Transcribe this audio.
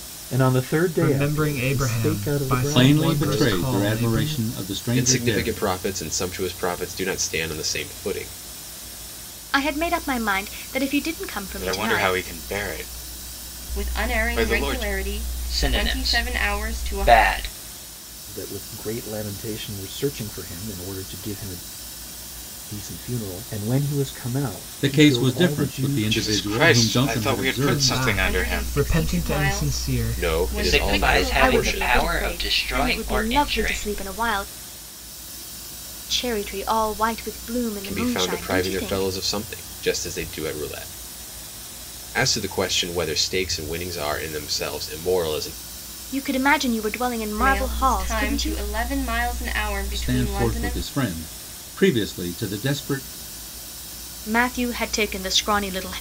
And on the third day, remembering Abraham, plainly betrayed their admiration of the stranger. Insignificant prophets and sumptuous prophets do not stand on the same footing. I had made up my mind that if you didn't come for me tonight, I wonder how he can bear it. With unerring regularity, 27 hours to a bad. That with great lamentation were searching for him in order to give him a decent funeral, and when he was come out, the case was different with the individual whom Duncan I thought we had put something under him. Repentant and sincere. No, it signifies having the power of destroying or injuring. Lovely to sleep in a wild cherry tree, all white with bloom in the moonshine. Can be found depriving their fellows of something, just as they do at roulette. As to the question whether stakes and winnings are in themselves immoral as an you could imagine you were dwelling in marble halls, couldn't you? 11 miles an hour between London and his friend. Previously to the desperate... Matthew had taken the scrawny little